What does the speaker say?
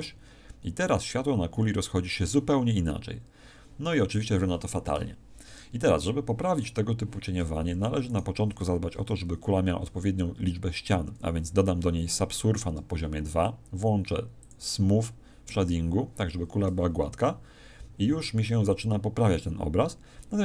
I teraz światło na kuli rozchodzi się zupełnie inaczej. No i oczywiście wygląda to fatalnie. I teraz, żeby poprawić tego typu cieniowanie, należy na początku zadbać o to, żeby kula miała odpowiednią liczbę ścian, a więc dodam do niej subsurfa na poziomie 2, włączę smooth w shadingu, tak żeby kula była gładka i już mi się zaczyna poprawiać ten obraz.